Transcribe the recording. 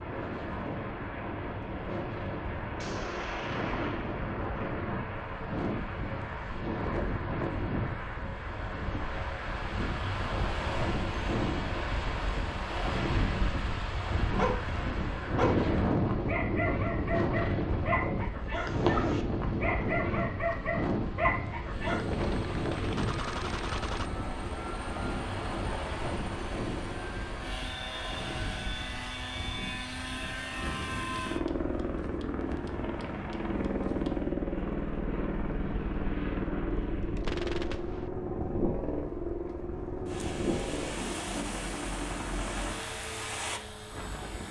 (no speech)